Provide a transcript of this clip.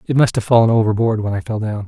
It must have fallen overboard when I fell down.